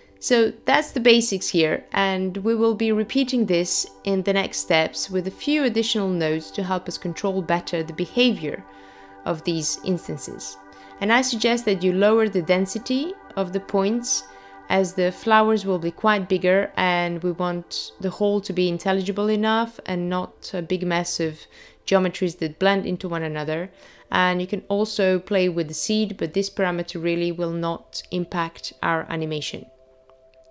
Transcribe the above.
So that's the basics here, and we will be repeating this in the next steps with a few additional nodes to help us control better the behavior of these instances. And I suggest that you lower the density of the points, as the flowers will be quite bigger and we want the whole to be intelligible enough and not a big mess of geometries that blend into one another. And you can also play with the seed, but this parameter really will not impact our animation.